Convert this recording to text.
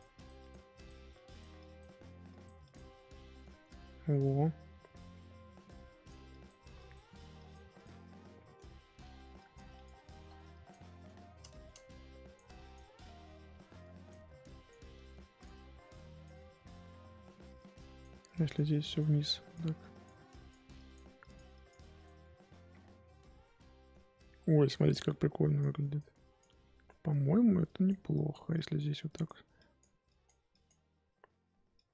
Ого. Если здесь все вниз, так. Ой, смотрите, как прикольно выглядит. По-моему, это неплохо, если здесь вот так